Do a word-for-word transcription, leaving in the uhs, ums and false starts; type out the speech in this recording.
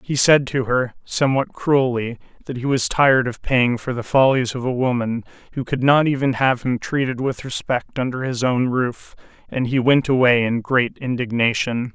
He said to her, somewhat cruelly, that he was tired of paying for the follies of a woman who could not even have him treated with respect under his own roof, and he went away in great indignation.